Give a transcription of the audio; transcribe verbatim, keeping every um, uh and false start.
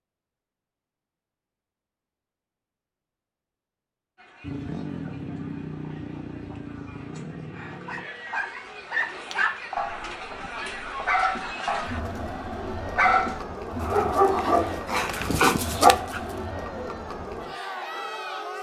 (no speech)